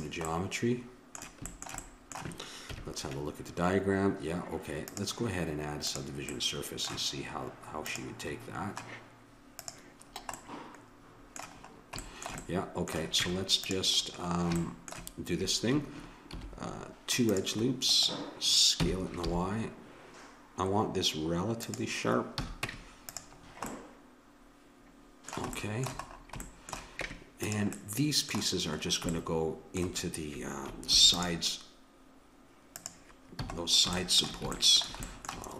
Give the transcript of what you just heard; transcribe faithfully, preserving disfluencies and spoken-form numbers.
the geometry. Let's have a look at the diagram. Yeah, okay. Let's go ahead and add a subdivision surface and see how, how she would take that. Yeah, okay. So let's just um, do this thing. Uh, two edge loops, scale it in the Y. I want this relatively sharp. Okay. And these pieces are just going to go into the uh, sides, those side supports. Uh,